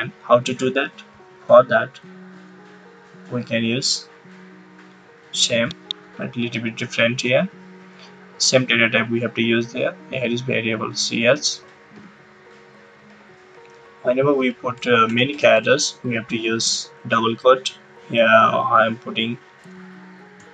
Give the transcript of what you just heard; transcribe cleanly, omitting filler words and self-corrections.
And how to do that? For that we can use same but a little bit different here. Same data type we have to use there. Here is variable cs. Whenever we put many characters, we have to use double quote. Here I am putting